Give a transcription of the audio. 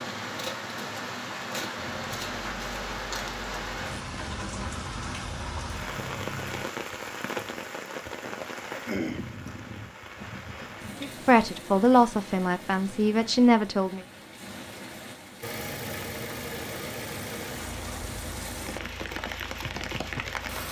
Fretted for the loss of him, I fancy, that she never told me.